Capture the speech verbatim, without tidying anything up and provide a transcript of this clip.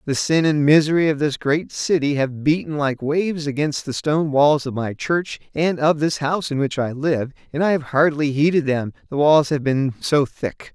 The sin and misery of this great city have beaten like waves against the stone walls of my church and of this house in which I live, and I have hardly heeded them. The walls have been so thick.